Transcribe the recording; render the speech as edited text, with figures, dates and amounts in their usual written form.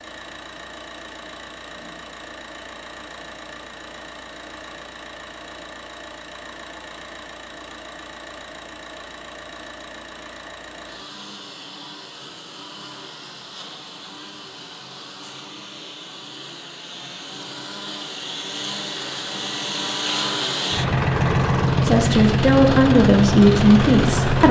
Testers build under those eaves in peace.